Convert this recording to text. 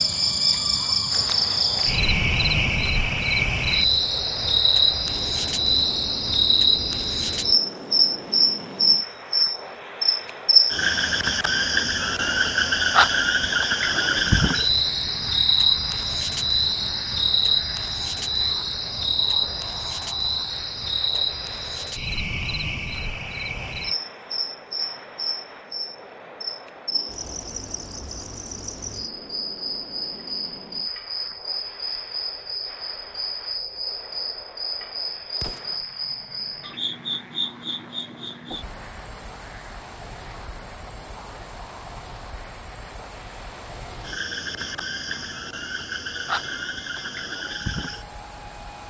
(no speech)